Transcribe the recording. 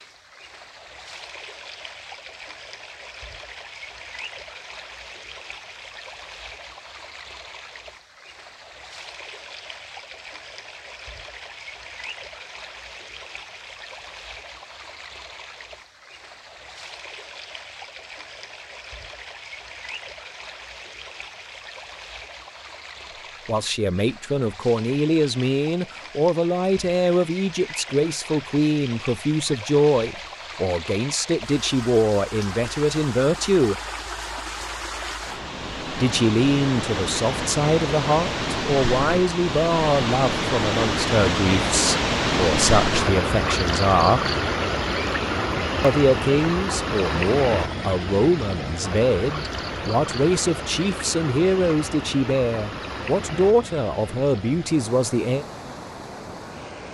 Was she a matron of Cornelia's mien, or the light air of Egypt's graceful queen, profuse of joy? Or gainst it did she war, inveterate in virtue? Did she lean to the soft side of the heart, or wisely bar love from amongst her griefs? For such the affections are. Worthy a king's, or more, a Roman's bed? What race of chiefs and heroes did she bear? What daughter of her beauties was the heir?